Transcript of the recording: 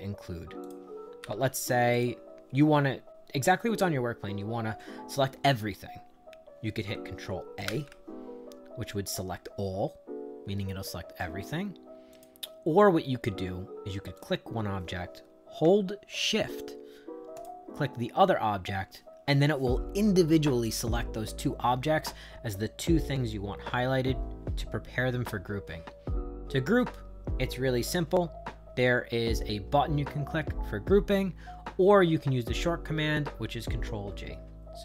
include. But let's say you want to, exactly what's on your work plane, you want to select everything. You could hit Control A, which would select all, meaning it'll select everything. Or what you could do is you could click one object, hold Shift, click the other object, and then it will individually select those two objects as the two things you want highlighted to prepare them for grouping. To group, it's really simple. There is a button you can click for grouping, or you can use the short command, which is Control G.